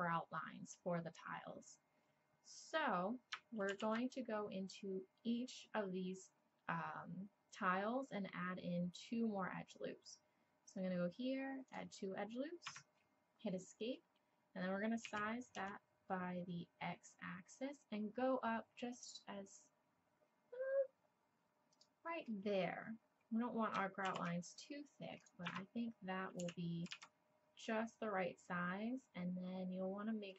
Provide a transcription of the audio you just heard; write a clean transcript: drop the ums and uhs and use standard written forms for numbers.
outlines for the tiles. So we're going to go into each of these tiles and add in 2 more edge loops. So I'm going to go here, add 2 edge loops, hit escape, and then we're going to size that by the x-axis and go up just as right there. We don't want our grout lines too thick, but I think that will be just the right size, and then you'll want to make